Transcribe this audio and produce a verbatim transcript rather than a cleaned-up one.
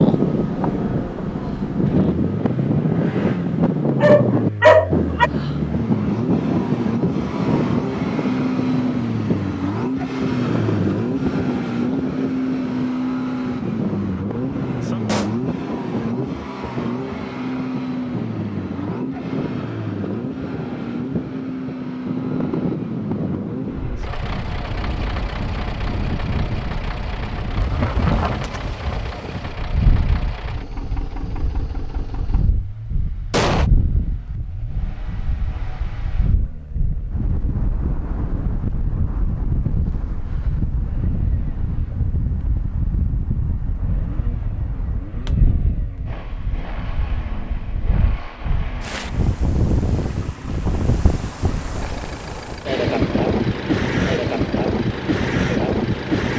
Saya dekat, dekat. Saya dekat, dekat.